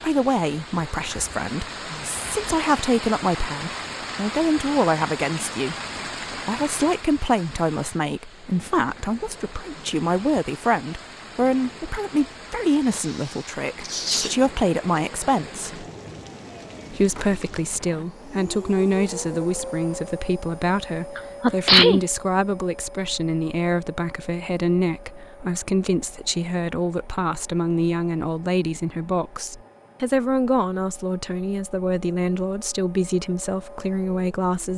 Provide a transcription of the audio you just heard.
By the way, my precious friend, since I have taken up my pen, I'll go into all I have against you. I have a slight complaint I must make. In fact, I must reproach you, my worthy friend, for an apparently very innocent little trick which you have played at my expense. She was perfectly still, and took no notice of the whisperings of the people about her, though from the indescribable expression in the air of the back of her head and neck, I was convinced that she heard all that passed among the young and old ladies in her box. "Has everyone gone?" asked Lord Tony, as the worthy landlord still busied himself clearing away glasses